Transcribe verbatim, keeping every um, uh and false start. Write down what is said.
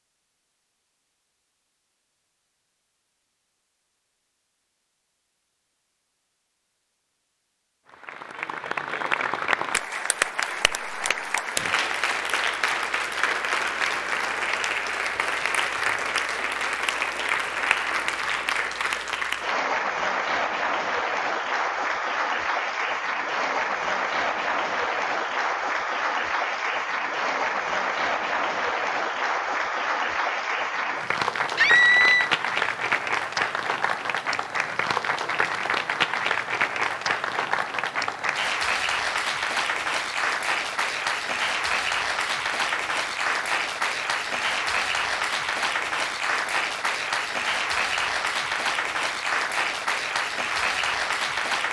(no speech)